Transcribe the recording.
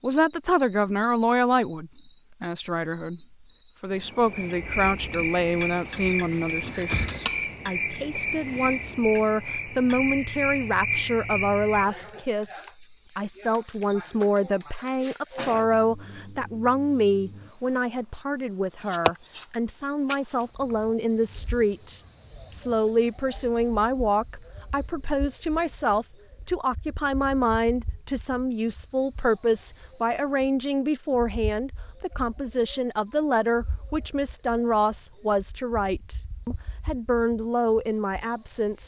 "Was that the t'other governor, or Lawyer Lightwood?" asked Riderhood, for they spoke as they crouched or lay without seeing one another's faces. I tasted once more the momentary rapture of our last kiss. I felt once more the pang of sorrow that wrung me when I had parted with her and found myself alone in the street. Slowly pursuing my walk, I proposed to myself to occupy my mind to some useful purpose by arranging beforehand the composition of the letter which Miss Dunross was to write. Had burned low in my absence,